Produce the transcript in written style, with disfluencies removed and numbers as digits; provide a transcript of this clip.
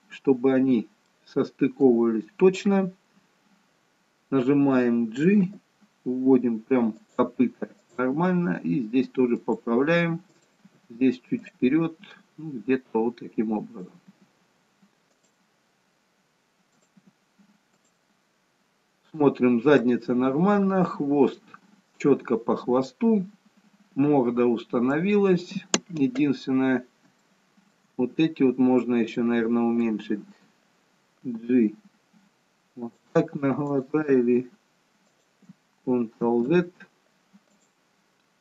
чтобы они состыковывались точно. Нажимаем G, вводим прям копыта нормально. И здесь тоже поправляем. Здесь чуть вперед, где-то вот таким образом. Смотрим, задница нормально, хвост четко по хвосту, морда установилась. Единственное, вот эти вот можно еще, наверное, уменьшить. G. Вот так на глаза или Ctrl-Z.